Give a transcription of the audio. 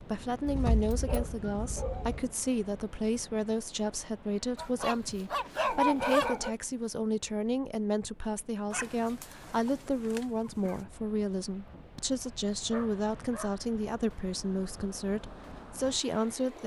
By flattening my nose against the glass, I could see that the place where those chaps had waited was empty, but in case the taxi was only turning and meant to pass the house again, I lit the room once more for realism. Such a suggestion without consulting the other person most concerned, so she answered